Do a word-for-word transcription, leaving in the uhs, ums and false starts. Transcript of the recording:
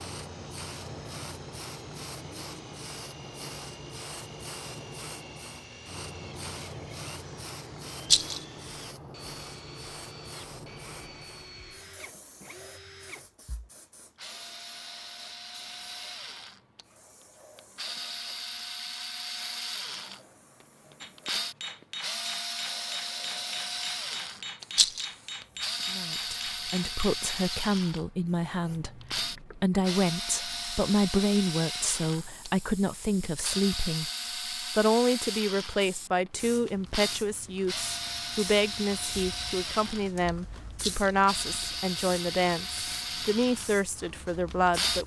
And put her candle in my hand, and I went, but my brain worked so I could not think of sleeping. But only to be replaced by two impetuous youths who begged Miss Heath to accompany them to Parnassus and join the dance. Denis thirsted for their blood, but